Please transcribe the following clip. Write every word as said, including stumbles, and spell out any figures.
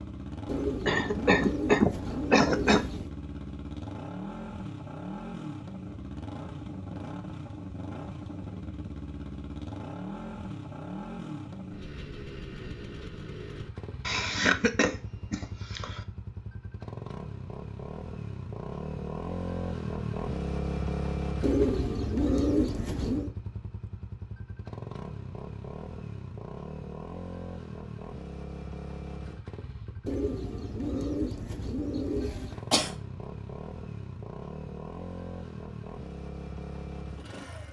(no speech)